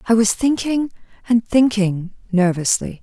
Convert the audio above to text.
I was thinking and thinking nervously.